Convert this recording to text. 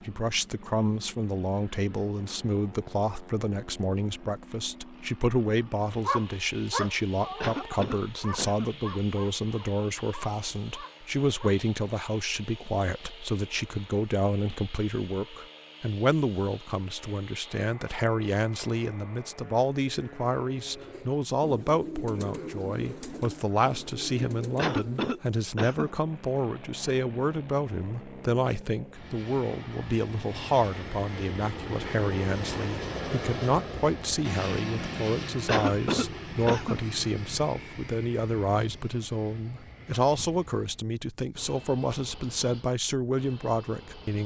She brushed the crumbs from the long table and smoothed the cloth for the next morning's breakfast. She put away bottles and dishes, and she locked up cupboards and saw that the windows and the doors were fastened. She was waiting till the house should be quiet, so that she could go down and complete her work. And when the world comes to understand that Harry Annesley, in the midst of all these inquiries, knows all about poor Mountjoy, was the last to see him in London, and has never come forward to say a word about him, then I think the world will be a little hard upon the immaculate Harry Annesley. He could not quite see Harry with Florence's eyes, nor could he see himself with any other eyes but his own. It also occurs to me to think so from what has been said by Sir William Brodrick, meaning